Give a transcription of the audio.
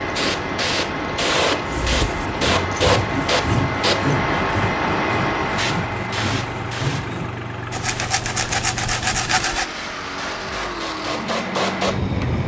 (no speech)